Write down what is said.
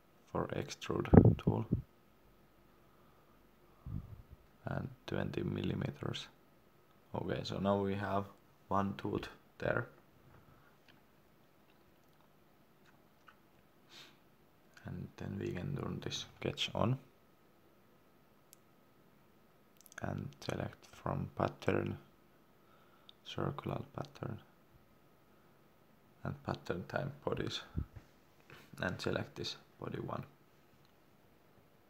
for extrude tool and 20 millimeters. Okay, so now we have one tooth there. And then we can turn this sketch on and select from pattern, circular pattern and pattern type bodies and select this body one.